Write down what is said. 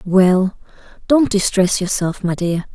Well, don't distress yourself, my dear.